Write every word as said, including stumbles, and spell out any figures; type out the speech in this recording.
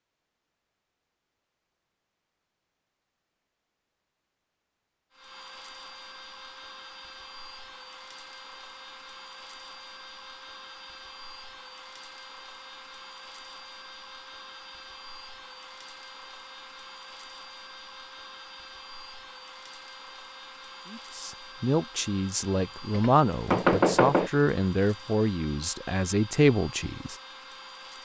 Milk cheese like Romano but softer and therefore used as a table cheese.